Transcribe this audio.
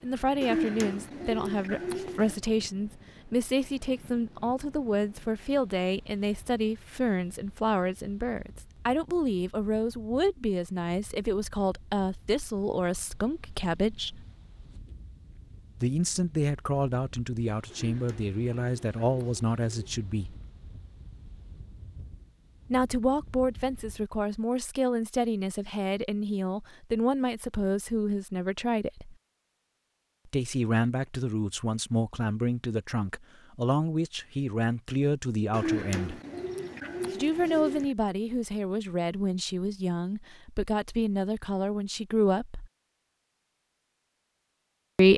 In the Friday afternoons, they don't have recitations, Miss Stacy takes them all to the woods for a field day, and they study ferns and flowers and birds. I don't believe a rose would be as nice if it was called a thistle or a skunk cabbage. The instant they had crawled out into the outer chamber, they realized that all was not as it should be. Now, to walk board fences requires more skill and steadiness of head and heel than one might suppose who has never tried it. Stacy ran back to the roots, once more clambering to the trunk, along which he ran clear to the outer end. Did you ever know of anybody whose hair was red when she was young, but got to be another color when she grew up?